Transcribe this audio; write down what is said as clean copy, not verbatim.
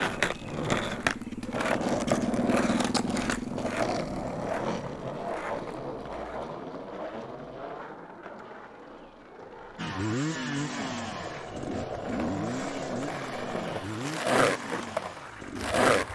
(no speech)